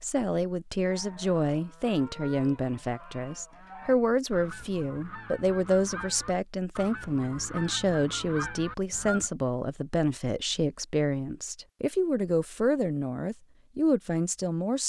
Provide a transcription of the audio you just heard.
Sally, with tears of joy, thanked her young benefactress. Her words were few, but they were those of respect and thankfulness, and showed she was deeply sensible of the benefit she experienced. If you were to go further north, you would find still more